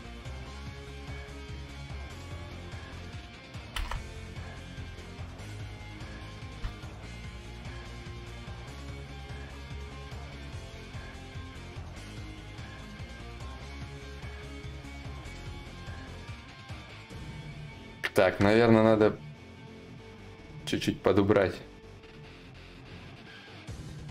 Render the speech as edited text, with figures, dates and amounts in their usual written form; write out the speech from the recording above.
Так, наверное, надо чуть-чуть подубрать